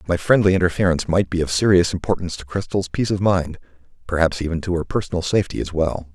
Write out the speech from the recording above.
My friendly interference might be of serious importance to Crystal's peace of mind, perhaps even to her personal safety as well.